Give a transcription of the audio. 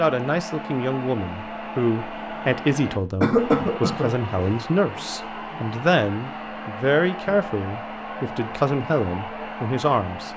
out a nice-looking young woman who, Aunt Izzie told them, was Cousin Helen's nurse, and then, very carefully, lifted Cousin Helen in his arms.